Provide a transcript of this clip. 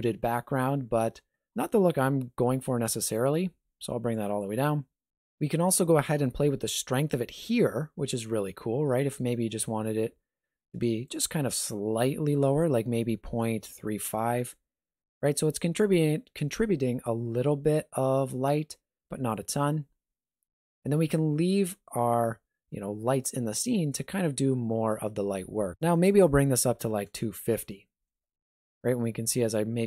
background, but not the look I'm going for necessarily. So I'll bring that all the way down. We can also go ahead and play with the strength of it here, which is really cool, right? If maybe you just wanted it to be just kind of slightly lower, like maybe 0.35, right? So it's contributing a little bit of light, but not a ton. And then we can leave our, lights in the scene to kind of do more of the light work. Now maybe I'll bring this up to like 250, right? And we can see as I maybe